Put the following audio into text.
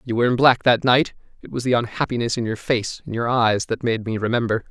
You were in black that night. It was the unhappiness in your face and your eyes that made me remember.